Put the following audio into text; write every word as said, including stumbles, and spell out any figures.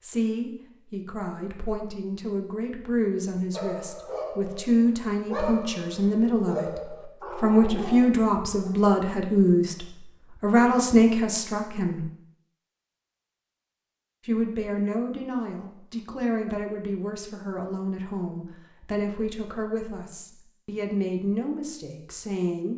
"See," he cried, pointing to a great bruise on his wrist, with two tiny punctures in the middle of it, from which a few drops of blood had oozed. "A rattlesnake has struck him." She would bear no denial, declaring that it would be worse for her alone at home than if we took her with us. He had made no mistake, saying,